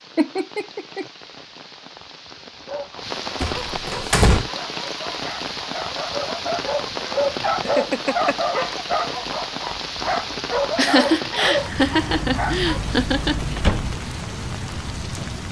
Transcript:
(no speech)